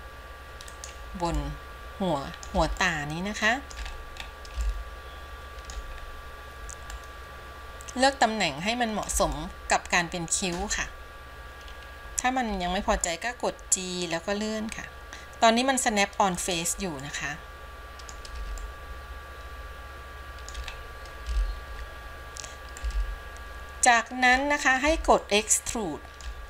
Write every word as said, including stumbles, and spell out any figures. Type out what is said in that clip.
บนหัวหัวตานี้นะคะเลือกตำแหน่งให้มันเหมาะสมกับการเป็นคิ้วค่ะถ้ามันยังไม่พอใจก็กด G แล้วก็เลื่อนค่ะตอนนี้มัน snap on face อยู่นะคะจากนั้นนะคะให้กด extrude